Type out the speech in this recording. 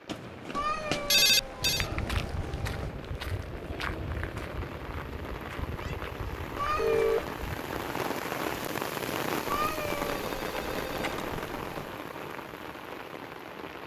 (no speech)